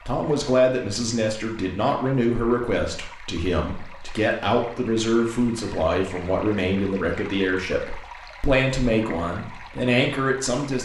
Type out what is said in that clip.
Tom was glad that Mrs. Nestor did not renew her request to him to get out the reserve food supply from what remained in the wreck of the airship. He planned to make one, then anchor at some distance